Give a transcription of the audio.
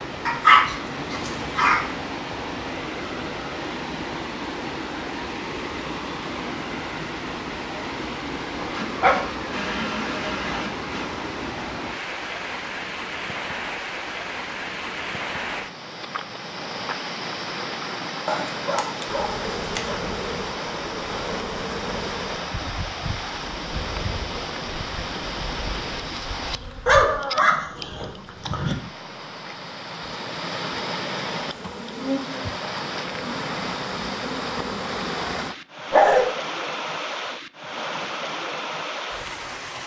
(no speech)